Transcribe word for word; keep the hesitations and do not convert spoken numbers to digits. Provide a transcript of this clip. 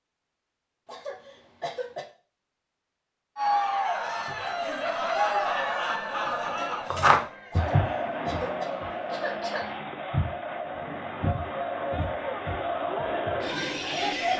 (no speech)